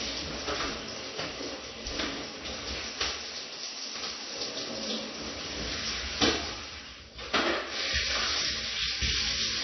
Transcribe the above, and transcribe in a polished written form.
(no speech)